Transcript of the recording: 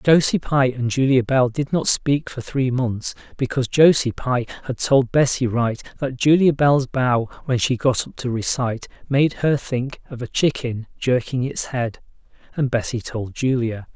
Josie Pye and Julia Bell did not speak for 3 months because Josie Pye had told Bessie Wright that Julia Bell's bow when she got up to recite made her think of a chicken jerking its head, and Bessie told Julia.